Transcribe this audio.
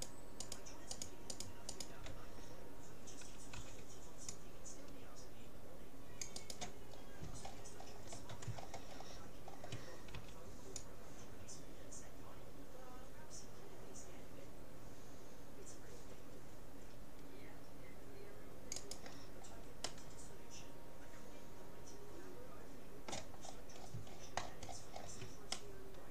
(no speech)